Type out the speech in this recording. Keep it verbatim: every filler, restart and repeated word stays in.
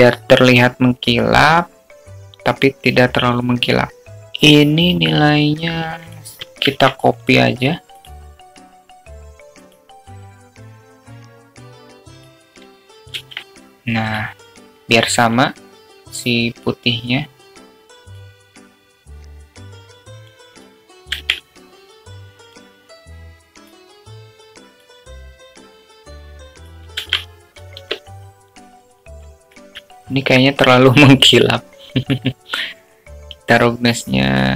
biar terlihat mengkilap tapi tidak terlalu mengkilap. Ini nilainya kita copy aja. Nah, biar sama si putihnya. Ini kayaknya terlalu mengkilap. Kita roughness-nya